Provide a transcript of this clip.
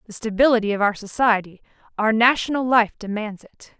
The stability of our society, our national life demands it.